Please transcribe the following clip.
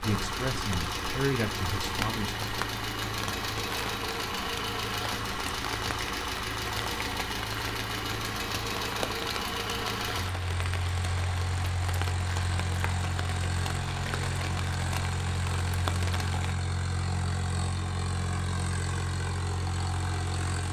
The express image carried up to his father's house.